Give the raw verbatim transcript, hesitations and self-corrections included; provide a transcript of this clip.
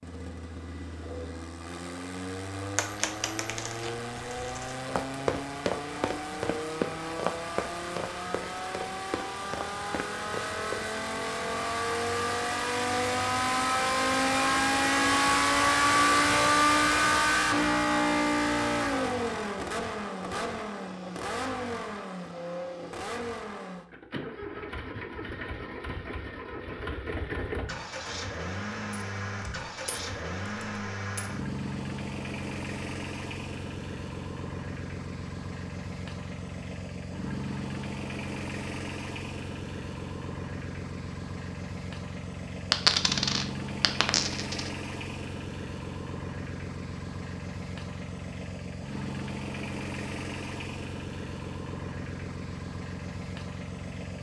(no speech)